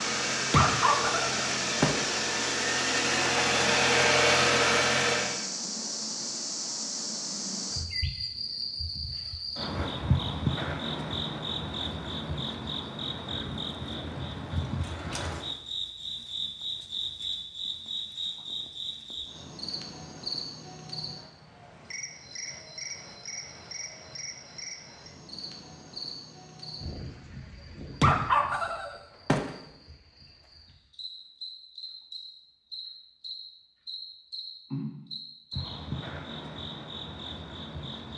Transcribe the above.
(no speech)